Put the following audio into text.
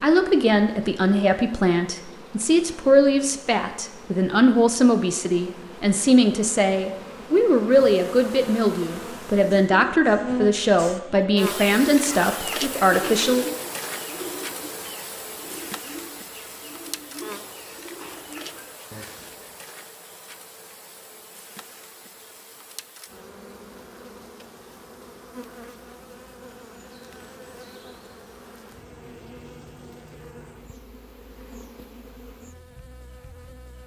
I look again at the unhappy plant and see its poor leaves fat with an unwholesome obesity and seeming to say, we were really a good bit mildew, but have been doctored up for the show by being crammed and stuffed with artificial